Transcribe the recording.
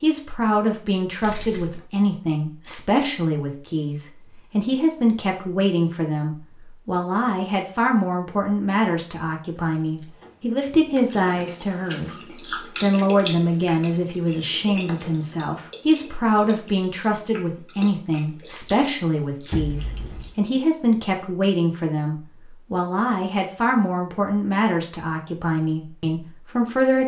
He's proud of being trusted with anything, especially with keys, and he has been kept waiting for them, while I had far more important matters to occupy me. He lifted his eyes to hers, then lowered them again as if he was ashamed of himself. He's proud of being trusted with anything, especially with keys, and he has been kept waiting for them, while I had far more important matters to occupy me. From further